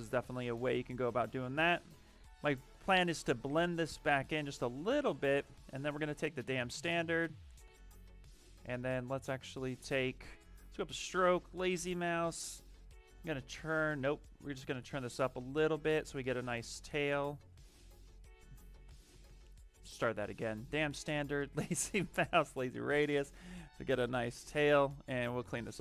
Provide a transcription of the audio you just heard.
is definitely a way you can go about doing that. My plan is to blend this back in just a little bit, and then we're going to take the dam standard, and then let's actually let's go up to stroke, lazy mouse. I'm going to turn, nope, we're just going to turn this up a little bit so we get a nice tail. Start that again. Dam standard, lazy mouse, lazy radius. To get a nice tail, and we'll clean this